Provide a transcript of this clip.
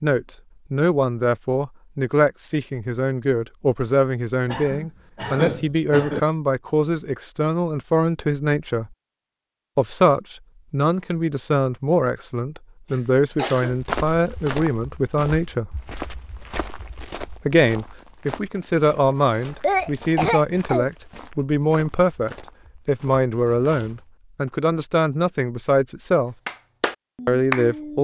Note: no one, therefore, neglects seeking his own good or preserving his own being, unless he be overcome by causes external and foreign to his nature. Of such, none can be discerned more excellent than those which are in entire agreement with our nature. Again, if we consider our mind, we see that our intellect would be more imperfect if mind were alone, and could understand nothing besides itself. Live